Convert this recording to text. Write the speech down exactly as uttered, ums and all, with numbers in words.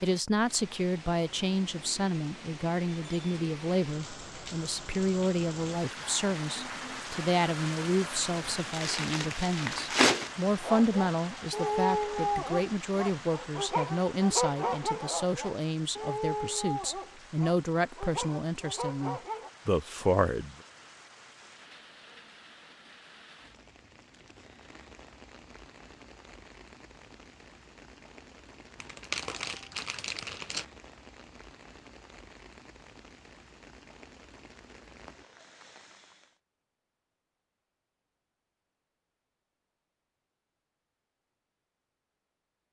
It is not secured by a change of sentiment regarding the dignity of labor and the superiority of a life of service to that of an aloof, self-sufficing independence. More fundamental is the fact that the great majority of workers have no insight into the social aims of their pursuits and no direct personal interest in them. The Fard.